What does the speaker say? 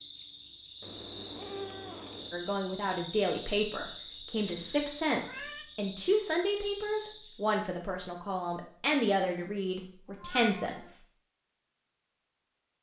going without his daily paper came to 6 cents, and 2 Sunday papers, one for the personal column and the other to read, were 10 cents.